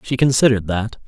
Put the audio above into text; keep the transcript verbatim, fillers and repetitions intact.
She considered that.